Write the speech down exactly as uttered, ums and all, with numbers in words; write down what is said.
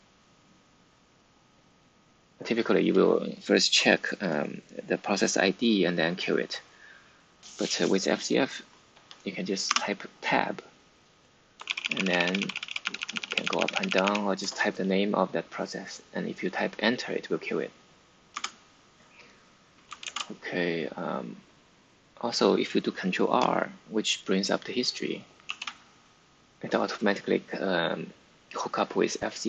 Typically, you will first check um, the process I D and then kill it. But uh, with F C F, you can just type tab, and then you can go up and down, or just type the name of that process. And if you type enter, it will kill it. Okay. Um, also, if you do Control R, which brings up the history, it automatically um, hook up with F C